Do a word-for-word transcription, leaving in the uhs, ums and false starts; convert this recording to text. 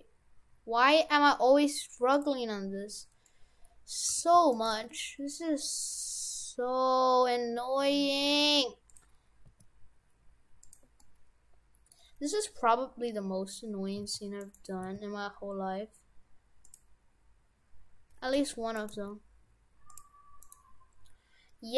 Why am I always struggling on this so much? This is so annoying. This is probably the most annoying scene I've done in my whole life. At least one of them.